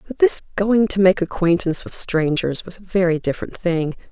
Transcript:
But this going to make acquaintance with strangers was a very different thing.